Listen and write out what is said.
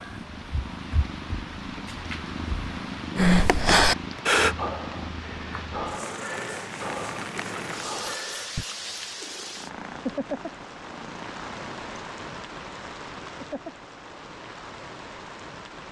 (no speech)